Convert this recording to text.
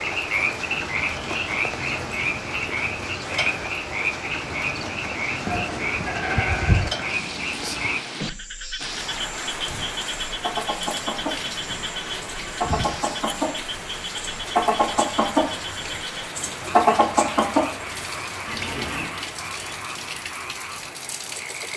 (no speech)